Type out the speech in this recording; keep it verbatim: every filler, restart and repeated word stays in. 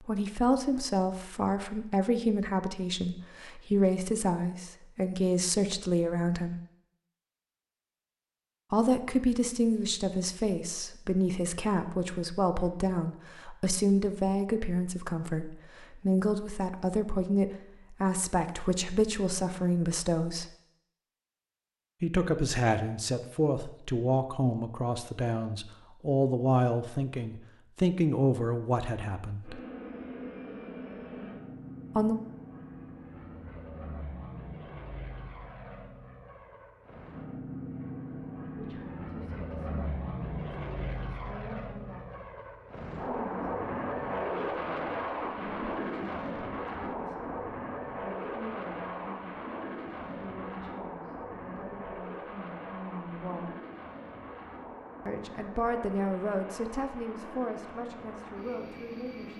When he felt himself far from every human habitation, he raised his eyes and gazed searchingly around him. All that could be distinguished of his face, beneath his cap, which was well pulled down, assumed a vague appearance of comfort, mingled with that other poignant aspect which habitual suffering bestows. He took up his hat and set forth to walk home across the downs, all the while thinking, thinking over what had happened. On the and barred the narrow road, so Tephany was forced, much against her will, to remove her.